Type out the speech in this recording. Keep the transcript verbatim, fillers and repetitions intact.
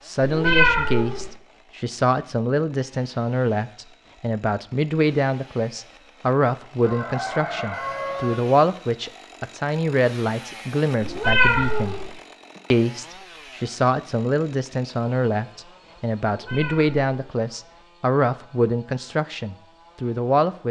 Suddenly, as she gazed, she saw at some little distance on her left, and about midway down the cliffs, a rough wooden construction, through the wall of which a tiny red light glimmered like a beacon. Gazed, she saw at some little distance on her left, and about midway down the cliffs, a rough wooden construction, through the wall of which